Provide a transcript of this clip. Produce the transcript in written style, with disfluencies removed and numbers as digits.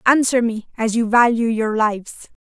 Answer me, as you value your lives.